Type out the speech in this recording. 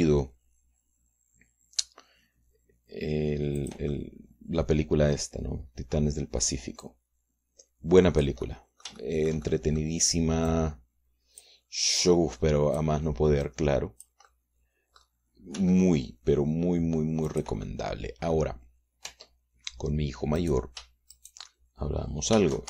la película esta, ¿no? Titanes del Pacífico. Buena película, entretenidísima, show, pero a más no poder, claro. Muy, pero muy, muy, muy recomendable. Ahora, con mi hijo mayor hablábamos algo.